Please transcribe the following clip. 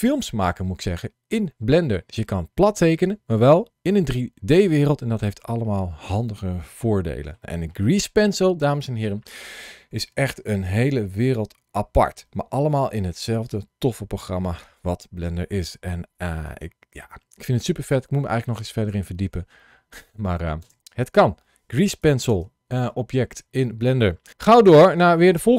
films maken, moet ik zeggen, in Blender. Dus je kan plat tekenen, maar wel in een 3D-wereld. En dat heeft allemaal handige voordelen. En de Grease Pencil, dames en heren, is echt een hele wereld apart. Maar allemaal in hetzelfde toffe programma wat Blender is. En ik vind het super vet. Ik moet me eigenlijk nog eens verder in verdiepen. Maar het kan. Grease Pencil object in Blender. Gauw door naar weer de volgende.